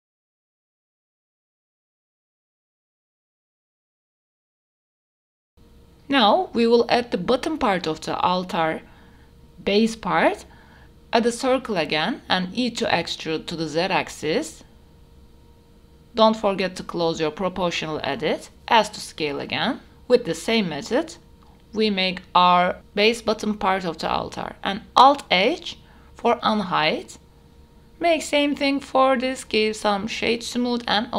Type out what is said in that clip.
Now we will add the bottom part of the altar base part. Add a circle again and E to extrude to the Z-axis. Don't forget to close your proportional edit as to scale again. With the same method, we make our base bottom part of the altar, and Alt-H for unhide. Make same thing for this, give some shade smooth and